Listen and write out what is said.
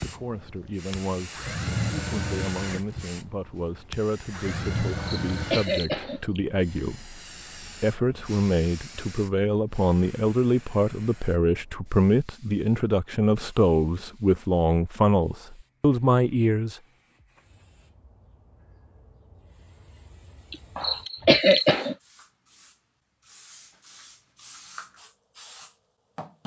Forrester even was frequently among the missing, but was charitably supposed to be subject to the ague. Efforts were made to prevail upon the elderly part of the parish to permit the introduction of stoves with long funnels. Filled my ears.